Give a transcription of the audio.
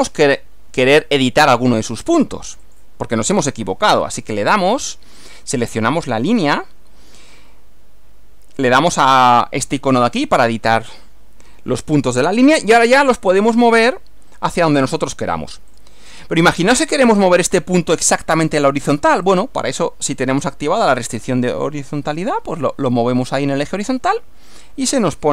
querer editar alguno de sus puntos, porque nos hemos equivocado. Así que le damos, seleccionamos la línea, le damos a este icono de aquí para editar los puntos de la línea, y ahora ya los podemos mover hacia donde nosotros queramos. Pero imaginaos que queremos mover este punto exactamente en la horizontal. Bueno, para eso, si tenemos activada la restricción de horizontalidad, pues lo movemos ahí en el eje horizontal y se nos pone